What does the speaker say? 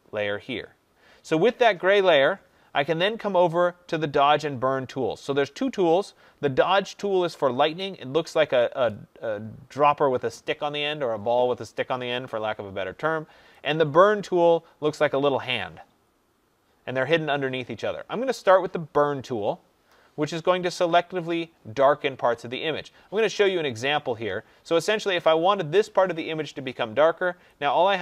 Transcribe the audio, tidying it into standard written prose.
layer here. So with that gray layer, I can then come over to the dodge and burn tools. So there's two tools. The dodge tool is for lightning. It looks like a dropper with a stick on the end, or a ball with a stick on the end, for lack of a better term. And the burn tool looks like a little hand. And they're hidden underneath each other. I'm going to start with the burn tool, which is going to selectively darken parts of the image. I'm going to show you an example here. So essentially, if I wanted this part of the image to become darker, now all I